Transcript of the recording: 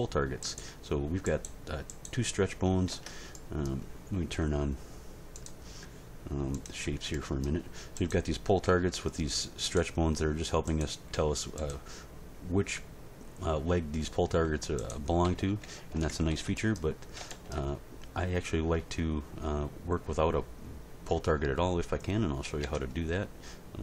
targets. So we've got 2 stretch bones. Let me turn on the shapes here for a minute. So we've got these pole targets with these stretch bones that are just helping us tell us which leg these pole targets belong to, and that's a nice feature. But I actually like to work without a pole target at all if I can, and I'll show you how to do that.